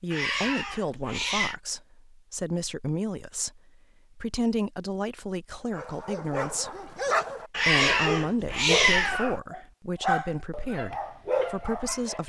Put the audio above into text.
"You only killed one fox," said Mr. Emilius, pretending a delightfully clerical ignorance. "And on Monday you killed 4, which had been prepared for purposes of